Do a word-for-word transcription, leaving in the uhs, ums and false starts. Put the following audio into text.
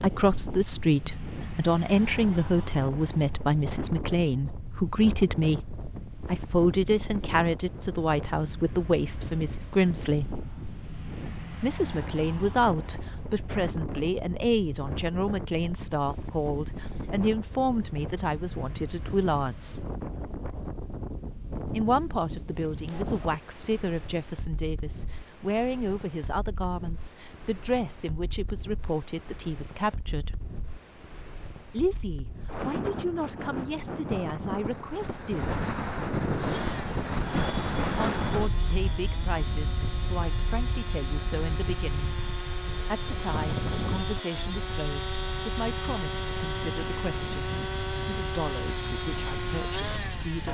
I crossed the street, and on entering the hotel was met by Missus McLean, who greeted me. I folded it and carried it to the White House with the waste for Missus Grimsley. Missus McLean was out, but presently an aide on General McLean's staff called and informed me that I was wanted at Willard's. In one part of the building was a wax figure of Jefferson Davis, wearing over his other garments the dress in which it was reported that he was captured. "Lizzie, why did you not come yesterday as I requested?" "I can't afford to pay big prices, so I frankly tell you so in the beginning." At the time, the conversation was closed, with my promise to consider the question, and the dollars with which I purchased freedom.